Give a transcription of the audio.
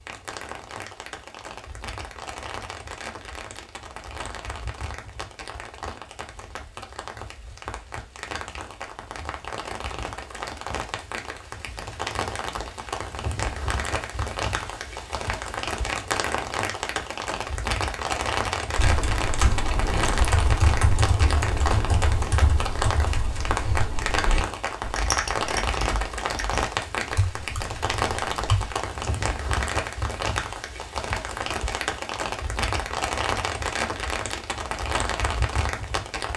(no speech)